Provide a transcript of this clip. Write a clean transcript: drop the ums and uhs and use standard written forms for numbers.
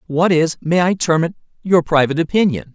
What is, may I term it, your private opinion?